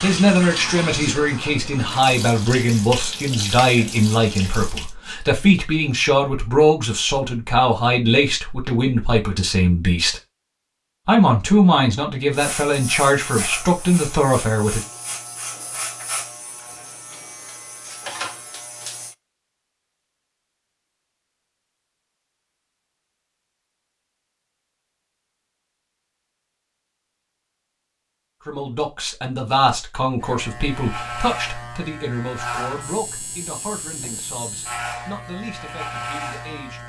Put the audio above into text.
His nether extremities were encased in high Balbriggan buskins dyed in lichen purple, the feet being shod with brogues of salted cowhide laced with the windpipe of the same beast. I'm on 2 minds not to give that fella in charge for obstructing the thoroughfare with it. Criminal ducks and the vast concourse of people, touched to the innermost core, broke into heart-rending sobs, not the least affected being the aged